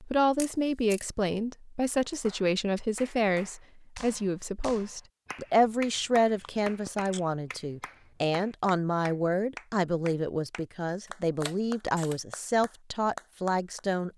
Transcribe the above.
but all this may be explained by such a situation of his affairs as you have supposed. Every shred of canvas I wanted to, and, on my word, I believe it was because they believed I was a self-taught flagstone